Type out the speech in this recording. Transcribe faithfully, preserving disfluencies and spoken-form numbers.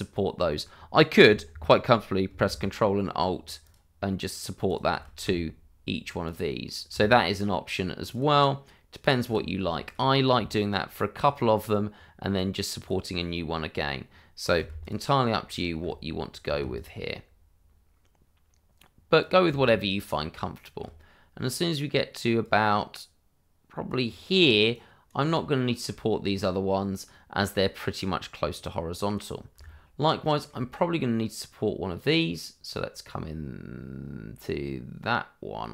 support those. I could quite comfortably press Control and Alt and just support that to each one of these. So that is an option as well. Depends what you like. I like doing that for a couple of them and then just supporting a new one again. So entirely up to you what you want to go with here. But go with whatever you find comfortable. And as soon as we get to about probably here, I'm not going to need to support these other ones as they're pretty much close to horizontal. Likewise, I'm probably going to need to support one of these. So let's come in to that one.